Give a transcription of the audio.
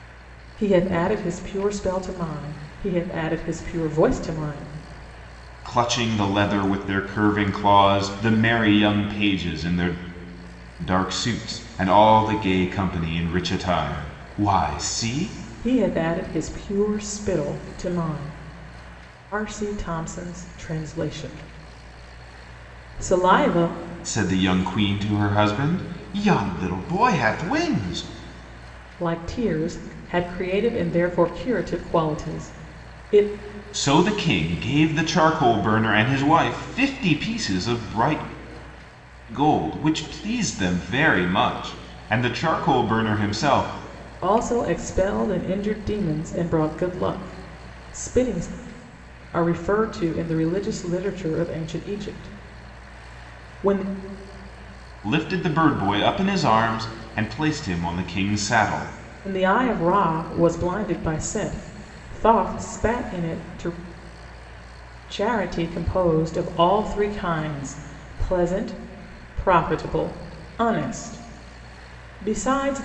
He hath added his pure spell to mine. He hath added his pure voice to mine. Clutching the leather with their curving claws, the merry young pages in their dark suits, and all the gay company in rich attire. Why, see? He hath added his pure spittle to mine. R.C. Thompson's translation. Saliva, said the young queen to her husband, yon little boy hath wings. Like tears, had creative and therefore curative qualities. So the king gave the charcoal burner and his wife 50 pieces of bright gold, which pleased them very much, and the charcoal burner himself also expelled and injured demons and brought good luck. Spittings are referred to in the religious literature of ancient Egypt. When lifted the bird boy up in his arms and placed him on the king's saddle. When the eye of Ra was blinded by Set, Thoth spat in it to charity composed of all three kinds, pleasant, profitable, honest. Besides